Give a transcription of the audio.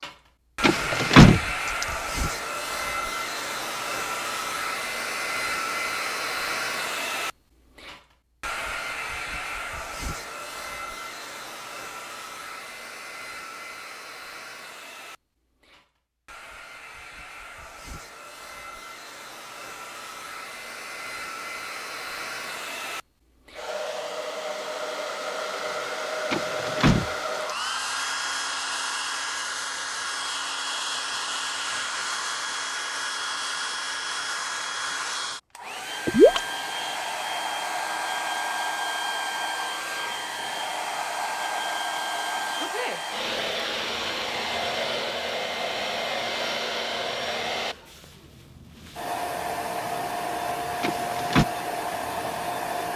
(no speech)